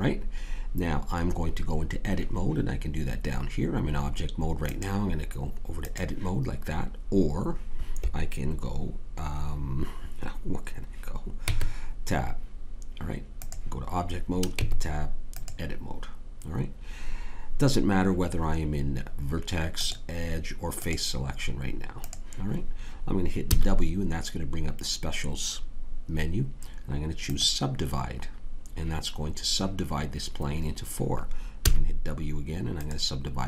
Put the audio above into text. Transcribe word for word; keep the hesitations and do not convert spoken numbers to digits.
right? Now I'm going to go into edit mode, and I can do that down here. I'm in object mode right now. I'm going to go over to edit mode like that, or I can go, um, what can I go? Tab, all right? Go to object mode, tab, edit mode, all right? Doesn't matter whether I am in vertex, edge, or face selection right now, all right? I'm going to hit W, and that's going to bring up the specials menu, and I'm going to choose subdivide, and that's going to subdivide this plane into four. I'm going to hit W again, and I'm going to subdivide